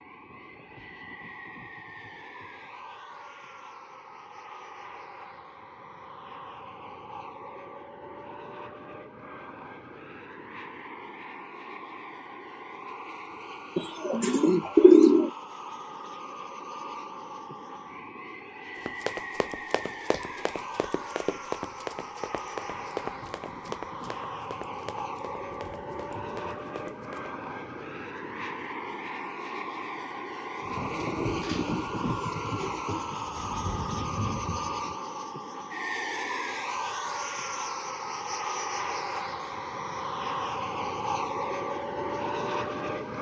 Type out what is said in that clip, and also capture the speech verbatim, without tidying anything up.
(no speech)